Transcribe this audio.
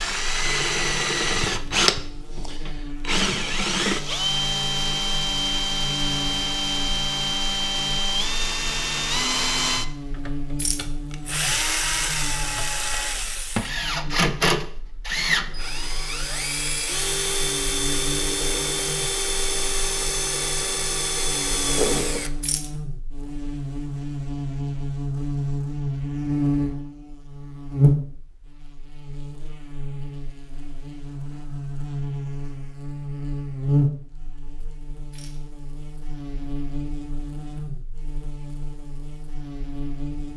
(no speech)